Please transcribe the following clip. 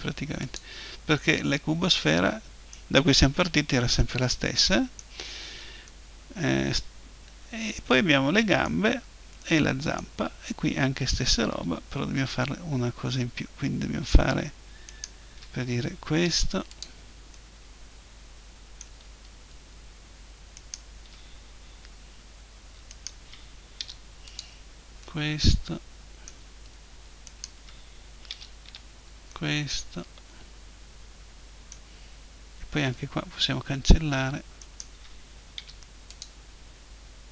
praticamente, perché la cubosfera da cui siamo partiti era sempre la stessa, e poi abbiamo le gambe e la zampa, e qui anche stessa roba, però dobbiamo fare una cosa in più, quindi dobbiamo fare, per dire, questo, questo, questo, e poi anche qua possiamo cancellare